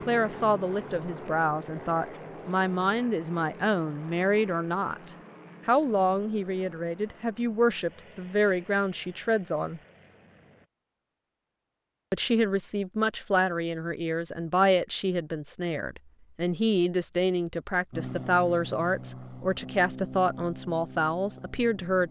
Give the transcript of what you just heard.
Clara saw the lift of his brows, and thought, "My mind is my own, married or not." "How long," he reiterated, "have you worshipped the very ground she treads on?" But she had received much flattery in her ears, and by it she had been snared. And he, disdaining to practise the fowler's arts, or to cast a thought on small fowls, appeared to her